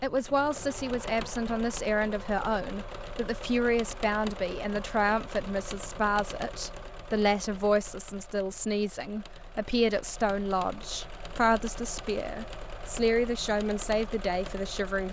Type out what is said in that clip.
It was while Sissy was absent on this errand of her own that the furious Bounderby and the triumphant Mrs. Sparsit, the latter voiceless and still sneezing, appeared at Stone Lodge. Farthest to spare, Sleary the showman saved the day for the shivering